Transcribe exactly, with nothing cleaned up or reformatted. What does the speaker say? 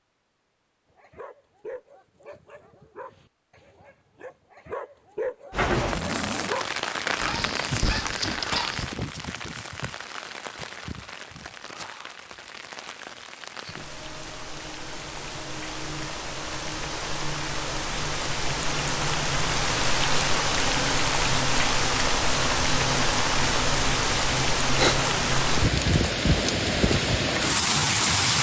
(no speech)